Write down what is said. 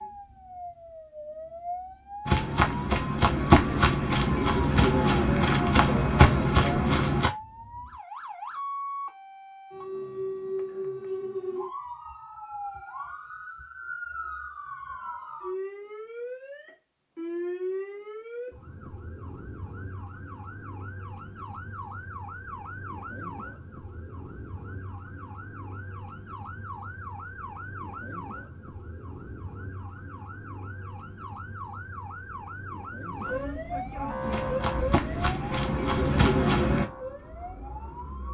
(no speech)